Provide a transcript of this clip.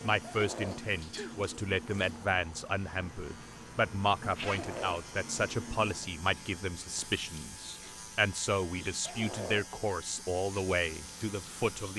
My first intent was to let them advance unhampered, but Maka pointed out that such a policy might give them suspicions, and so we disputed their course all the way to the foot of the